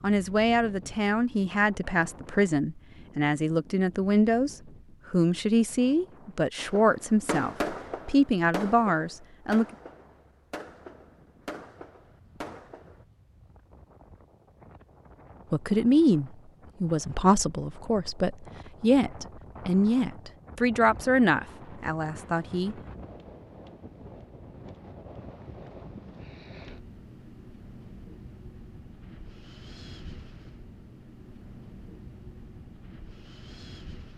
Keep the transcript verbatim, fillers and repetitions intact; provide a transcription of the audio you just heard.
On his way out of the town, he had to pass the prison, and as he looked in at the windows, whom should he see but Schwartz himself, peeping out of the bars and looking. What could it mean? It wasn't possible, of course, but yet, and yet. Three drops are enough, at last thought he.